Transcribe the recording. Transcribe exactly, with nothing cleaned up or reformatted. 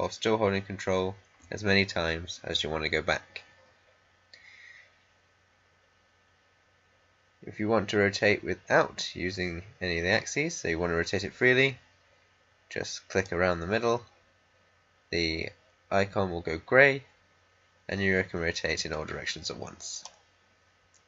while still holding control as many times as you want to go back. If you want to rotate without using any of the axes, so you want to rotate it freely, just click around the middle, the icon will go grey, and you can rotate in all directions at once.